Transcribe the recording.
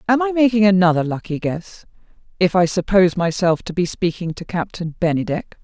Am I making another lucky guess if I suppose myself to be speaking to Captain Bennydeck?